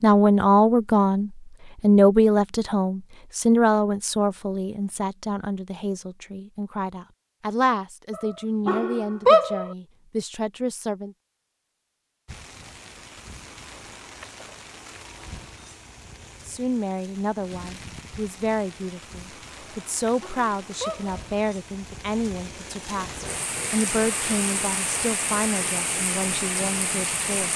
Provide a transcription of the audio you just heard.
Now when all were gone, and nobody left at home, Cinderella went sorrowfully and sat down under the hazel tree and cried out. At last, as they drew near the end of the journey, this treacherous servant soon married another wife, who was very beautiful, but so proud that she could not bear to think that anyone could surpass her. And the bird came and brought a still finer dress than the one she wore the day before.